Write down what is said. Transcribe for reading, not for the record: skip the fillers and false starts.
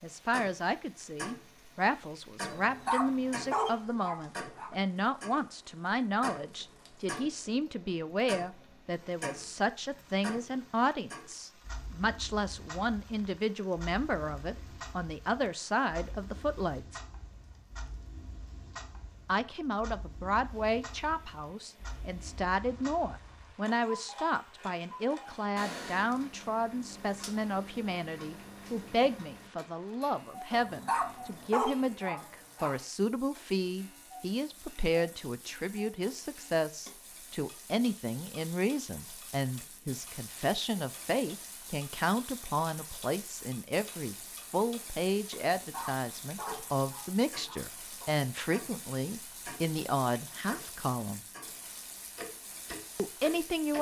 As far as I could see, Raffles was wrapped in the music of the moment, and not once, to my knowledge, did he seem to be aware that there was such a thing as an audience, much less one individual member of it on the other side of the footlights. I came out of a Broadway chop house and started north when I was stopped by an ill-clad, downtrodden specimen of humanity who begged me, for the love of heaven, to give him a drink. For a suitable fee, he is prepared to attribute his success to anything in reason, and his confession of faith can count upon a place in every full-page advertisement of the mixture, and frequently in the odd half column. Anything you